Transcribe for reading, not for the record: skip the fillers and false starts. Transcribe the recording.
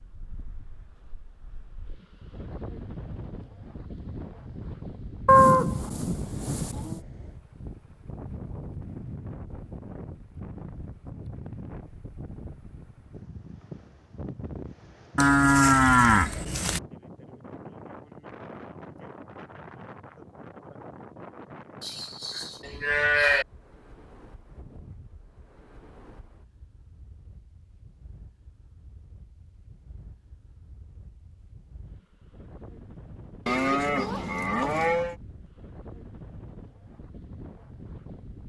(no speech)